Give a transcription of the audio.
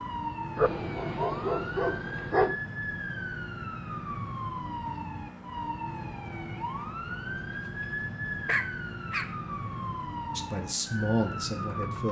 Just by the smallness of what had filled